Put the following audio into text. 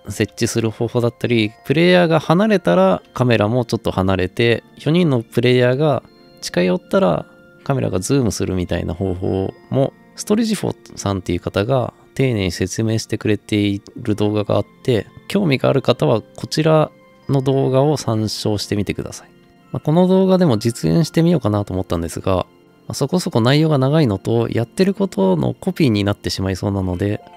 設置する方法だったり、プレイヤーが離れたらカメラもちょっと離れて、4人のプレイヤーが近寄ったらカメラがズームするみたいな方法もストレージフォーさんっていう方が丁寧に説明してくれている動画があって、興味がある方はこちらの動画を参照してみてください。この動画でも実演してみようかなと思ったんですが、そこそこ内容が長いのと、やってることのコピーになってしまいそうなので、